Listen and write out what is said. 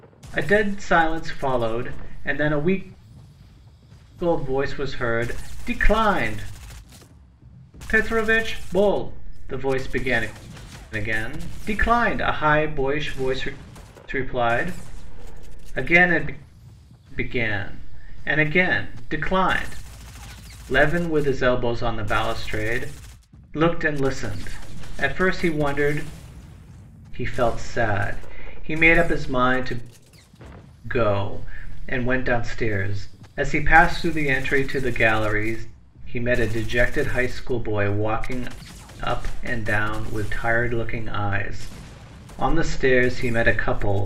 A dead silence followed, and then a weak gold voice was heard. Declined. Petrovich, bull. The voice began again. Declined, a high, boyish voice replied. Again it began, and again, declined. Levin, with his elbows on the balustrade, looked and listened. At first he wondered. He felt sad. He made up his mind to go, and went downstairs. As he passed through the entry to the galleries, he met a dejected high school boy walking up and down with tired-looking eyes. On the stairs he met a couple